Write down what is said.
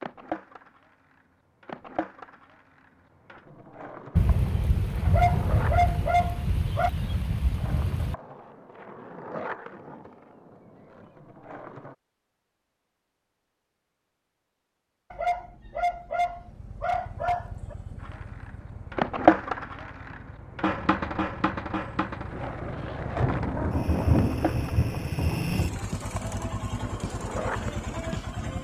(no speech)